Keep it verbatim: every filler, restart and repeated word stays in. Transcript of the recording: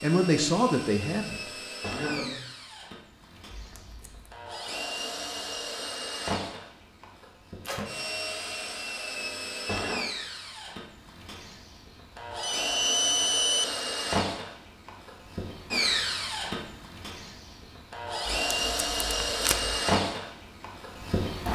And when they saw that they hadn't,